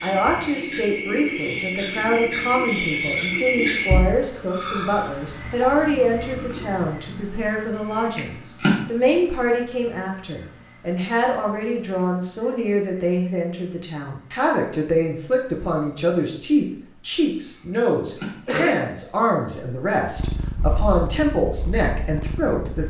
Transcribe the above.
I ought to state briefly that the crowd of common people, including squires, cooks, and butlers, had already entered the town to prepare for the lodgings. The main party came after, and had already drawn so near that they had entered the town. Havoc did they inflict upon each other's teeth, cheeks, nose, hands, arms, and the rest, upon temples, neck, and throat, that